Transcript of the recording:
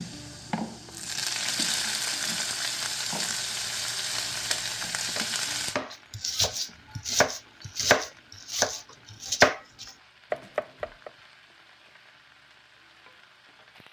(no speech)